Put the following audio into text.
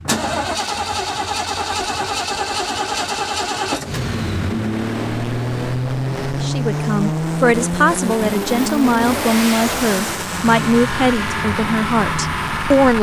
She would come, for it is possible that a gentle, mild woman like her might move Hetty to open her heart. Or